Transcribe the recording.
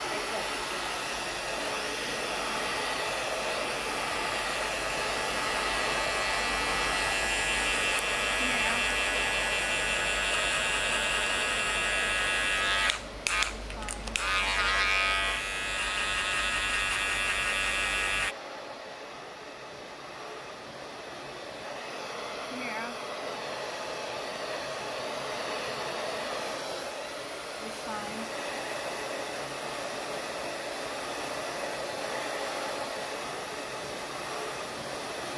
(no speech)